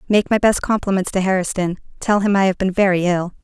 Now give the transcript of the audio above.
Make my best compliments to Harriston. Tell him I have been very ill.